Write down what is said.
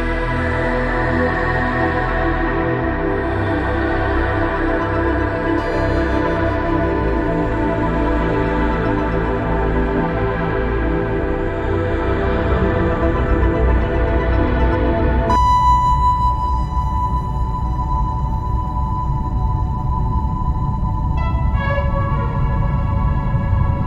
(no speech)